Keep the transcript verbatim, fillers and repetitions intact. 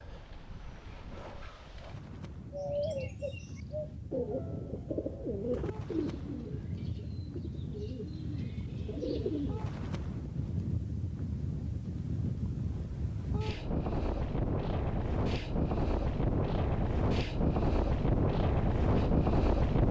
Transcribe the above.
(no speech)